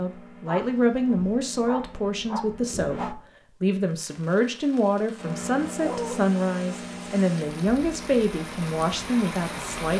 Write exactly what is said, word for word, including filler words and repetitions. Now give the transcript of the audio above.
lightly rubbing the more soiled portions with the soap. Leave them submerged in water from sunset to sunrise, and then the youngest baby can wash them without the slightest